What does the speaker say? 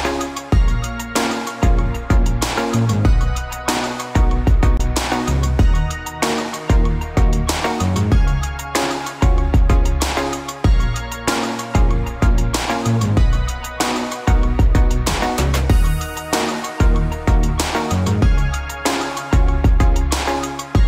(no speech)